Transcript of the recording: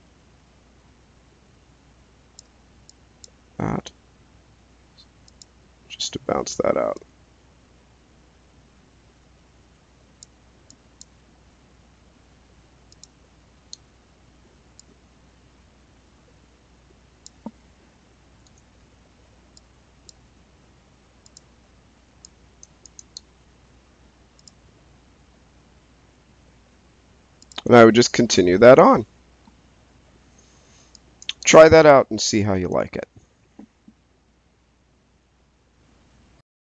that just to bounce that out. And I would just continue that on. Try that out and see how you like it.